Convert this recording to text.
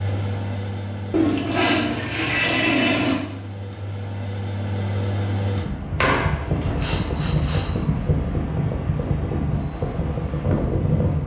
(no speech)